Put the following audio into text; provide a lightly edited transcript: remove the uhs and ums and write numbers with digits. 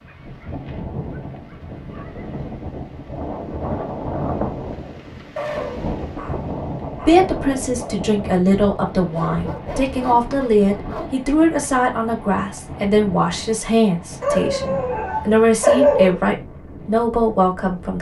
Begged the princess to drink a little of the wine. Taking off the lid, he threw it aside on the grass and then washed his hands and received a right noble welcome from